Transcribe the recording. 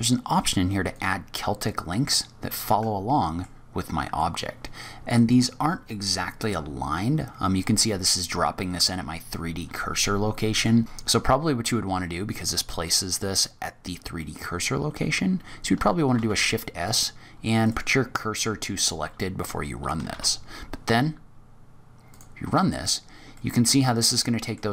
There's an option in here to add Celtic links that follow along with my object. And these aren't exactly aligned. You can see how this is dropping this in at my 3D cursor location. So probably what you would want to do, because this places this at the 3D cursor location, so you'd probably want to do a Shift S and put your cursor to selected before you run this. But then, if you run this, you can see how this is going to take those